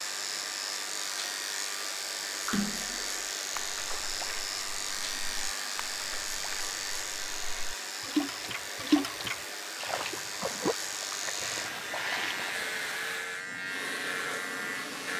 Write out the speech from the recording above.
(no speech)